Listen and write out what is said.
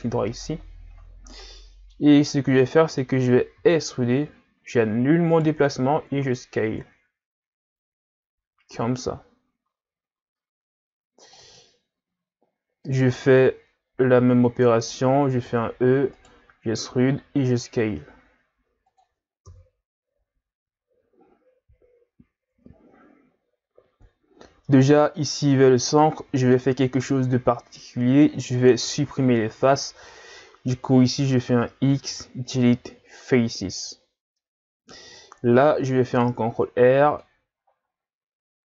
clic droit ici. Et ce que je vais faire, c'est que je vais extruder, j'annule mon déplacement et je scale. Comme ça. Je fais la même opération, je fais un E, j'extrude et je scale. Déjà ici vers le centre, je vais faire quelque chose de particulier, je vais supprimer les faces. Du coup ici je fais un X, delete faces. Là je vais faire un CTRL R,